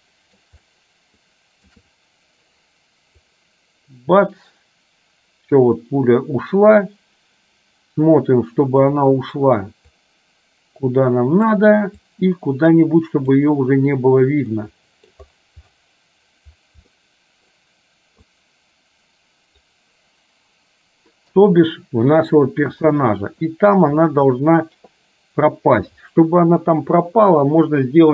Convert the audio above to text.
Бац. Все, вот пуля ушла. Смотрим, чтобы она ушла куда нам надо. И куда-нибудь, чтобы ее уже не было видно. То бишь в нашего персонажа. И там она должна пропасть. Чтобы она там пропала, можно сделать